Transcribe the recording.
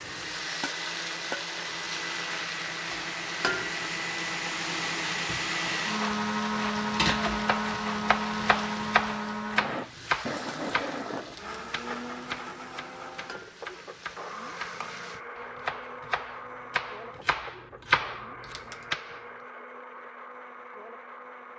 (no speech)